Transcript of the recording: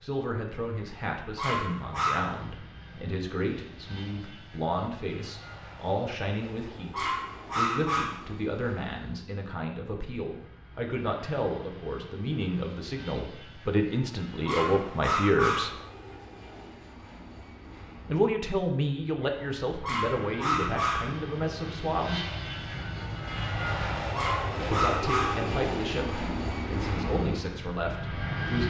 Silver had thrown his hat beside him on the ground, and his great, smooth, blond face, all shining with heat, was lifted to the other man's in a kind of appeal. I could not tell, of course, the meaning of the signal, but it instantly awoke my fears. "And will you tell me you'll let yourself be led away with that kind of a mess of swabs? I could not take and fight the ship, and since only 6 were left, it was